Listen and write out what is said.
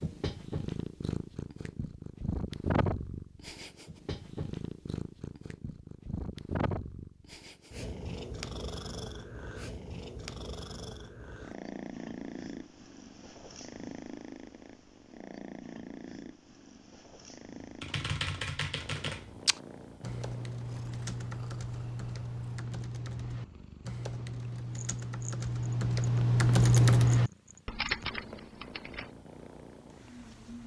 (no speech)